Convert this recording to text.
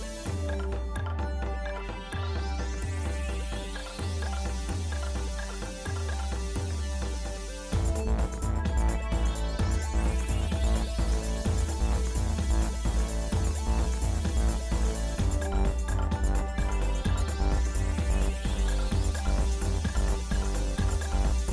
(no speech)